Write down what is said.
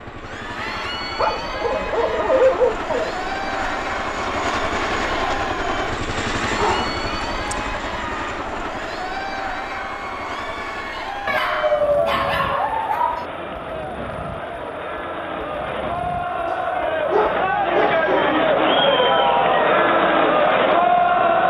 (no speech)